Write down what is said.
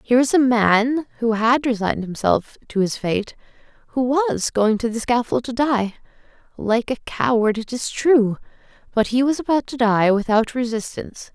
Here's a man who had resigned himself to his fate, who was going to the scaffold to die. Like a coward, it is true, but he was about to die without resistance.